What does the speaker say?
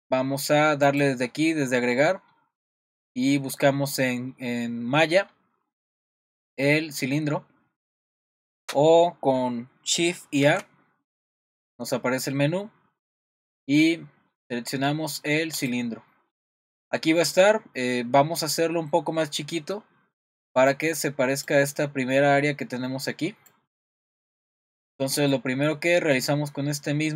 Vamos a darle desde aquí, desde agregar, y buscamos en malla el cilindro, o con Shift y A nos aparece el menú y seleccionamos el cilindro. Aquí va a estar. Vamos a hacerlo un poco más chiquito para que se parezca a esta primera área que tenemos aquí. Entonces lo primero que realizamos con este mismo